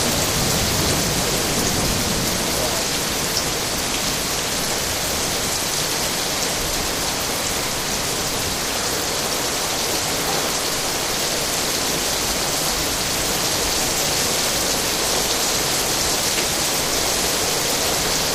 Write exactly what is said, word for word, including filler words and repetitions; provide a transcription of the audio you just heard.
(no speech)